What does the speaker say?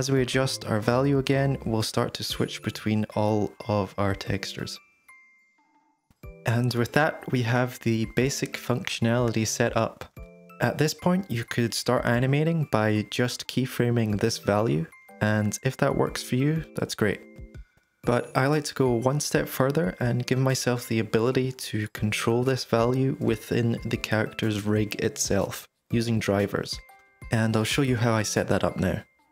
As we adjust our value again, we'll start to switch between all of our textures. And with that, we have the basic functionality set up. At this point, you could start animating by just keyframing this value, and if that works for you, that's great. But I like to go one step further and give myself the ability to control this value within the character's rig itself, using drivers. And I'll show you how I set that up now.